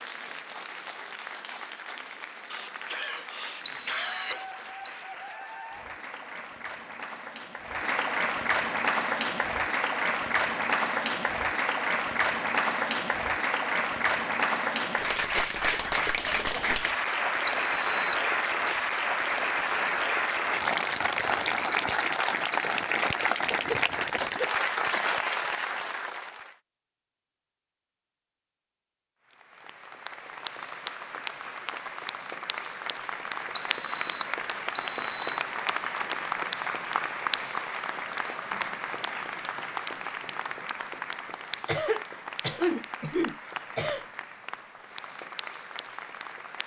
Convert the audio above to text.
(no speech)